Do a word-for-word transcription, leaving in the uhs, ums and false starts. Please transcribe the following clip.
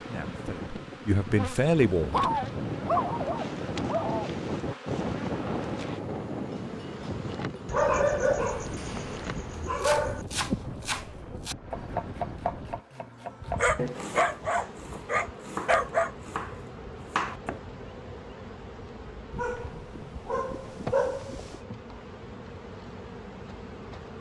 Now, you have been fairly warned.